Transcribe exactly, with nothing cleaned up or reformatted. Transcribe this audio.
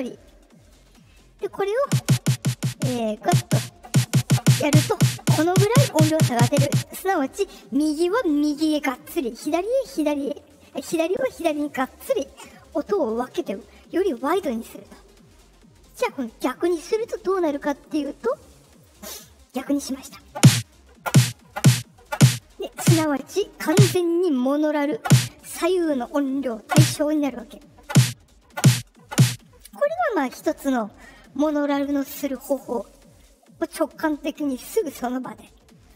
り。で、これを、えー、ガッとやると、このぐらい音量差が出る。すなわち、右は右へがっつり、左へ左へ、左は左にがっつり、音を分けて、よりワイドにすると。じゃあ、この逆にするとどうなるかっていうと、逆にしました。で、すなわち、完全にモノラル、左右の音量対称になるわけ。これがまあ一つのモノラルのする方法。直感的にすぐその場で